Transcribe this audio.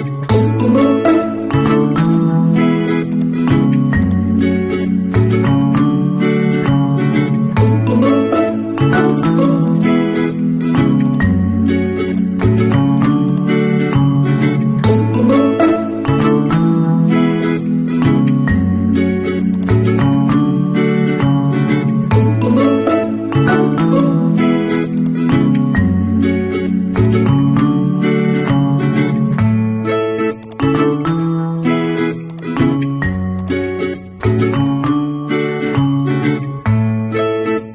(no speech)